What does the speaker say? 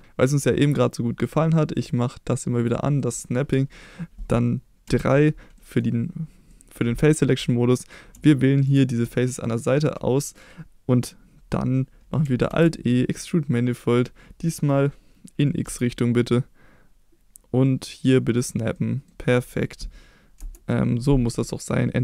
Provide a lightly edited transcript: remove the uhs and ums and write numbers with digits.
weil es uns ja eben gerade so gut gefallen hat. Ich mache das immer wieder an, das Snapping. Dann 3 für den Face Selection Modus. Wir wählen hier diese Faces an der Seite aus und dann machen wir wieder Alt-E, Extrude Manifold, diesmal in X-Richtung bitte. Und hier bitte snappen. Perfekt. So muss das auch sein.